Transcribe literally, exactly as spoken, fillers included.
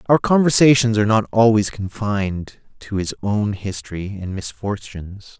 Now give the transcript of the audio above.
Our conversations are not always confined to his own history and misfortunes.